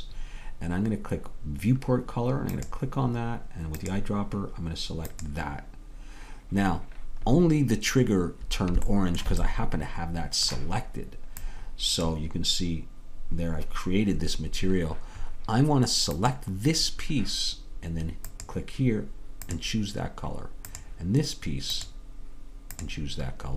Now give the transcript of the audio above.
And I'm going to click viewport color, and I'm going to click on that, and with the eyedropper I'm going to select that. Now only the trigger turned orange because I happen to have that selected. So you can see there I created this material. I want to select this piece and then click here and choose that color, and this piece and choose that color.